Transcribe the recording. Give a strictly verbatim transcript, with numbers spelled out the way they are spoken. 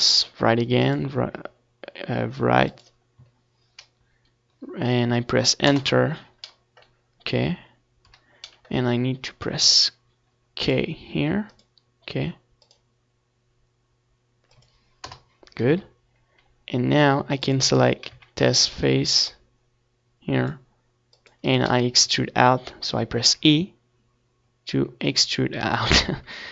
write again, write, uh, write, and I press enter. Okay, and I need to press K here. Okay, good. And now I can select test face here, and I extrude out. So I press E to extrude out.